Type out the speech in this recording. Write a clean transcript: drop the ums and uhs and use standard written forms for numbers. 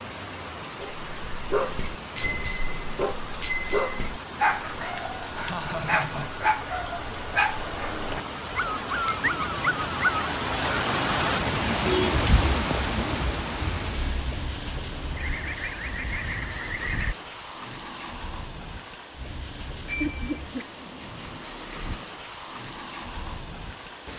(no speech)